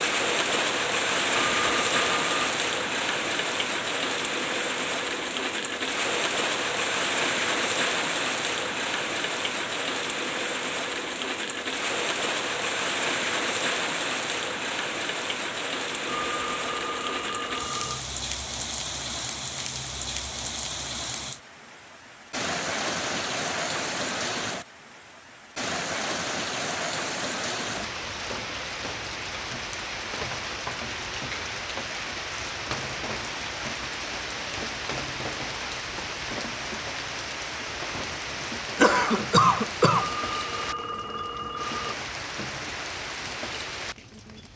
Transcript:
(no speech)